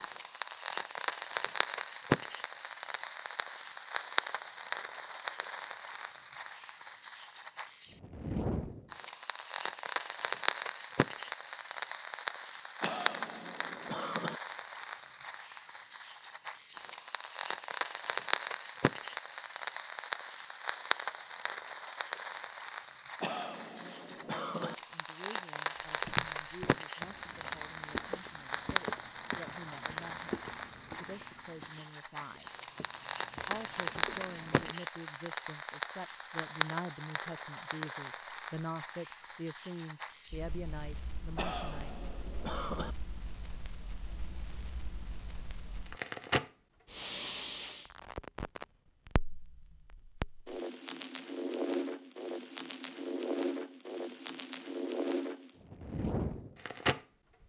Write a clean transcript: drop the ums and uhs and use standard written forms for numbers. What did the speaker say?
In Jerusalem, Alexander and Jesus' must have been holding the attention of the city, yet he never met him. To this the clergyman replies, all church historians admit the existence of sects that denied the New Testament Jesus: the Gnostics, the Essenes, the Ebionites, the Marcionites.